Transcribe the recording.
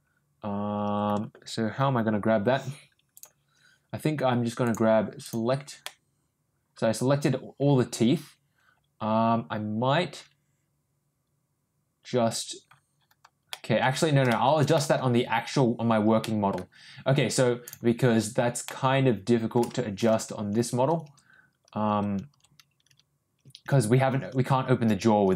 So how am I going to grab that? I think I'm just going to grab select. So I selected all the teeth. I might just, okay, actually, no, I'll adjust that on my working model. Okay, so because that's kind of difficult to adjust on this model, because we can't open the jaw with